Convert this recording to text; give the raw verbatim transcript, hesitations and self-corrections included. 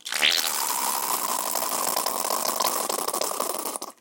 (no speech)